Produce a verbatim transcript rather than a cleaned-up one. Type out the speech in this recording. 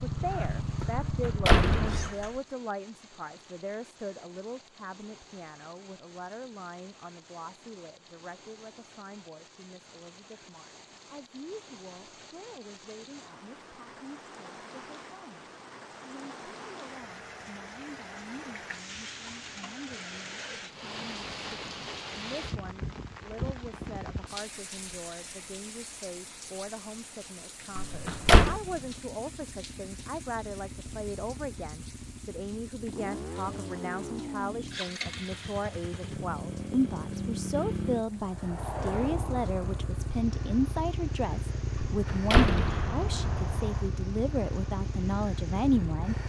But there, Beth did look, and was pale with delight and surprise, for there stood a little cabinet piano with a letter lying on the glossy lid, directed like a signboard to Miss Elizabeth Martin. As usual, Clara was waiting at Miss Patton's door with her phone. When Clara arrived, smiling down meeting her, his friends wondering if the phone was in this one, little was said of the hardships endured, the dangers faced, or the homesickness conquered. If I wasn't too old for such things, I'd rather like to play it over again, said Amy, who began to talk of renouncing childish things at the mature age of twelve. And thoughts were so filled by the mysterious letter which was pinned inside her dress, with wondering how she could safely deliver it without the knowledge of anyone,